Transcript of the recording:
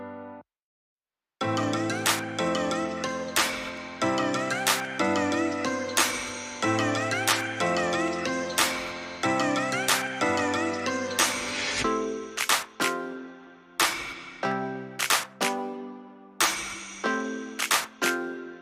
(no speech)